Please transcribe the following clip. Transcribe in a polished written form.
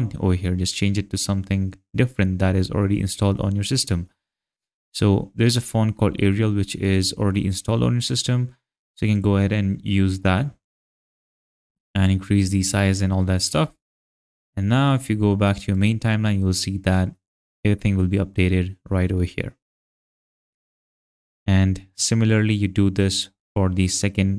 over here. Just change it to something different that is already installed on your system. So there's a font called Arial, which is already installed on your system. So you can go ahead and use that and increase the size and all that stuff. And now if you go back to your main timeline, you'll see that everything will be updated right over here. And similarly, you do this for the second